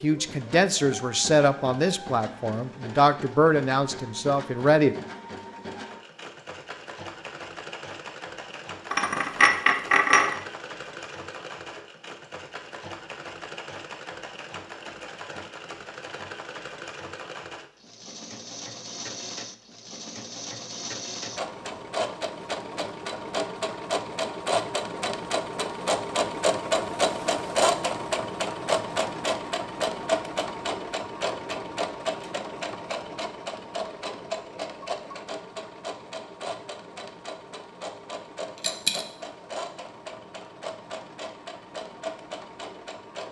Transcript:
Huge condensers were set up on this platform, and Dr. Bird announced himself in readiness.